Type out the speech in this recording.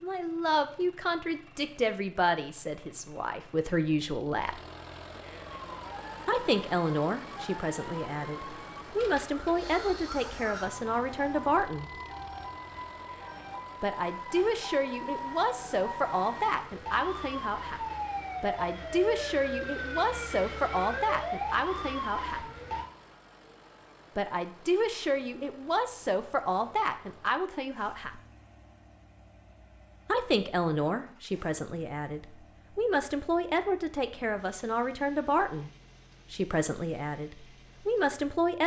"My love, you contradict everybody," said his wife, with her usual laugh. "I think, Elinor," she presently added, "we must employ Edward to take care of us in our return to Barton." "But I do assure you it was so for all that, and I will tell you how it happened. "I think, Elinor," she presently added, "we must employ Edward to take care of us in our return to Barton."